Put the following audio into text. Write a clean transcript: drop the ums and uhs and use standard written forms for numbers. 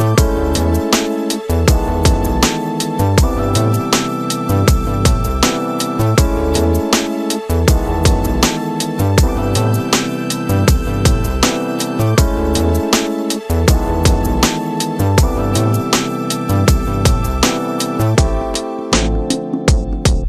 (no speech)